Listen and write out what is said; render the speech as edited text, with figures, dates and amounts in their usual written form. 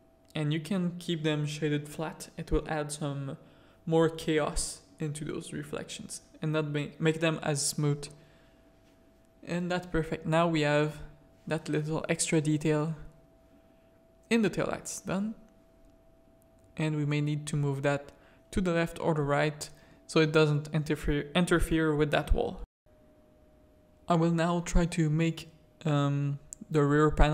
And you can keep them shaded flat. It will add some more chaos into those reflections and not make them as smooth. And that's perfect. Now we have that little extra detail in the taillights done. And we may need to move that to the left or the right so it doesn't interfere with that wall. I will now try to make the rear panel